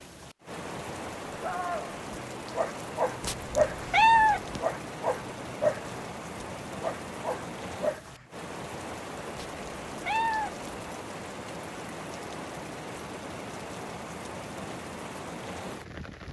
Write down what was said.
(no speech)